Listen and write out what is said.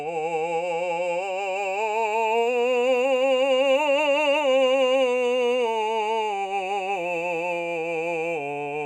(no speech)